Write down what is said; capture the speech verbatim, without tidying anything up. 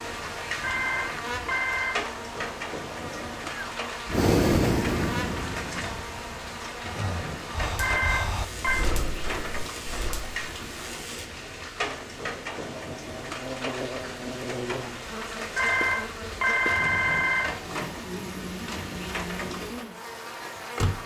(no speech)